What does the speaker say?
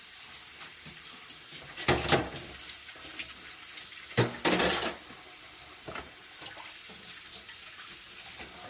(no speech)